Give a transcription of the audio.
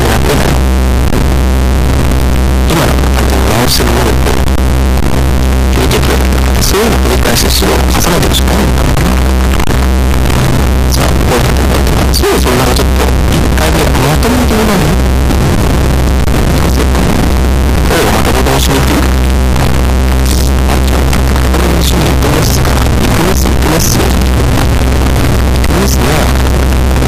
(no speech)